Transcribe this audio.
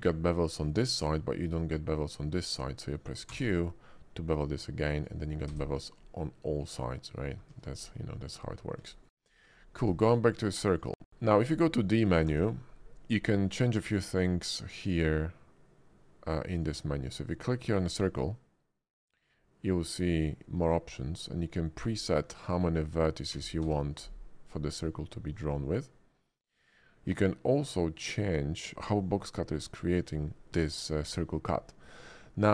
get bevels on this side, but you don't get bevels on this side. So you press Q to bevel this again, and then you get bevels on all sides, right? That's, you know, that's how it works. Cool, going back to a circle. Now, if you go to D menu, you can change a few things here in this menu. So if you click here on the circle, you will see more options, and you can preset how many vertices you want for the circle to be drawn with. You can also change how Boxcutter is creating this circle cut. Now,